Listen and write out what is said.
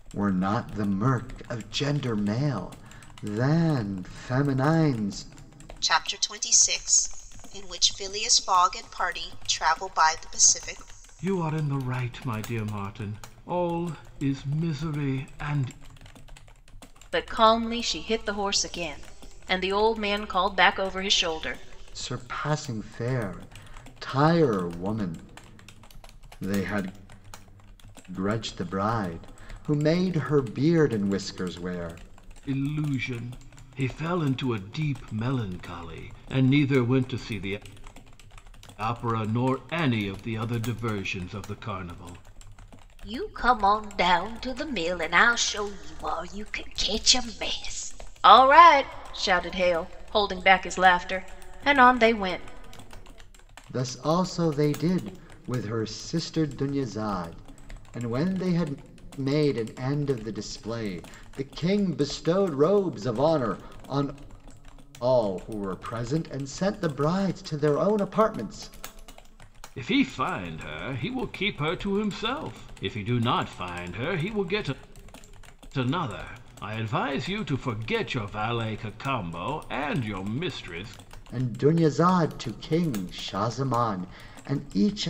were not the murk of gender male, than feminines. Chapter 26, in which Phileas Fogg and party travel by the Pacific. You are in the right, my dear Martin. All is misery and... But calmly she hit the horse again, and the old man called back over his shoulder, surpassing fair, tire woman. They had grudged the bride, who made her beard and whiskers wear. Illusion. He fell into a deep melancholy, and neither went to see the opera nor any of the other diversions of the carnival. You come on down to the mill, and I'll show you all you can catch a mess. All right, shouted Hale, holding back his laughter, and on they went. Thus also they did with her sister Dunyazad, and when they had made an end of the display, the king bestowed robes of honor on all who were present, and sent the brides to their own apartments. If he find her, he will keep her to himself. If he do not find her, he will get another. I advise you to forget your valet Cacambo and your mistress, and Dunyazad to King Shah Zaman, and each